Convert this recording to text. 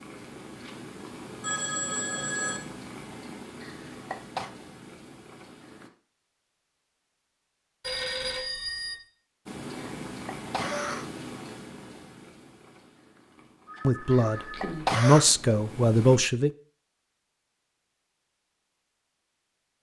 With blood, Moscow, where the Bolshevik